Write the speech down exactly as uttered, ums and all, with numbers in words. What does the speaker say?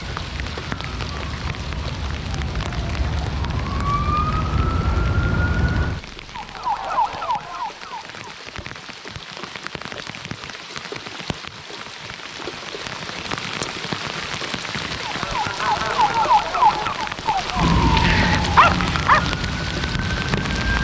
(no speech)